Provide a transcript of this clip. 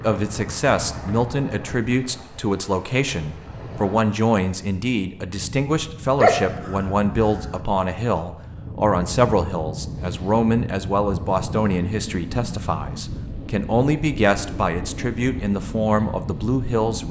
of its success Milton attributes to its location, for one joins indeed a distinguished fellowship when one builds upon a hill, or on several hills, as Roman as well as Bostonian history testifies, can only be guessed by its tribute in the form of the Blue Hills